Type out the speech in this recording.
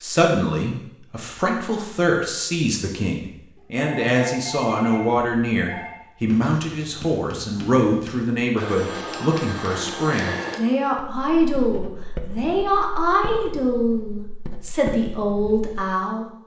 Suddenly a frightful thirst seized the King, and as he saw no water near, he mounted his horse and rode through the neighbourhood, looking for a spring. "They are idle, they are idle," said the Old Owl.